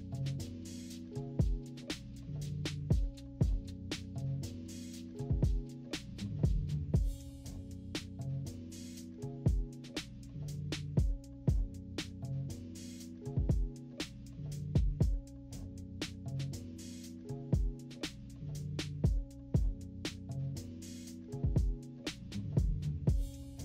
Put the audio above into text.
(no speech)